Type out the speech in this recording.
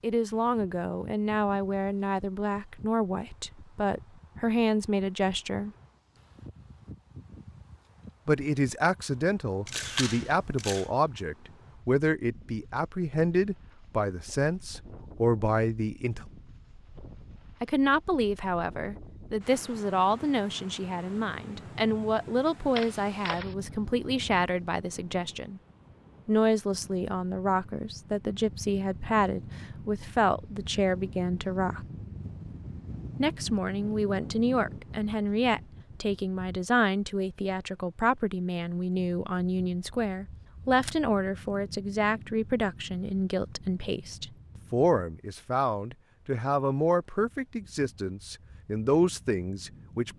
It is long ago, and now I wear neither black nor white, but her hands made a gesture. But it is accidental to the appetible object, whether it be apprehended by the sense or by the intellect. I could not believe, however, that this was at all the notion she had in mind, and what little poise I had was completely shattered by the suggestion. Noiselessly on the rockers that the gypsy had patted with felt, the chair began to rock. Next morning we went to New York, and Henriette, taking my design to a theatrical property man we knew on Union Square, left an order for its exact reproduction in gilt and paste. Form is found to have a more perfect existence in those things which